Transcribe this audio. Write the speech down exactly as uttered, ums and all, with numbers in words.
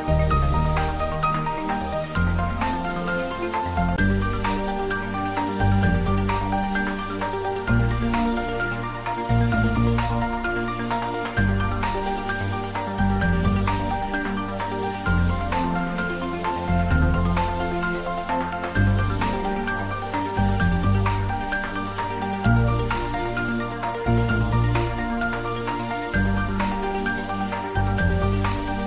(no speech)